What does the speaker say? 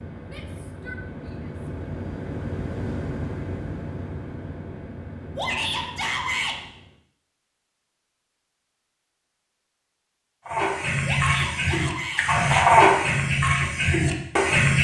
(no speech)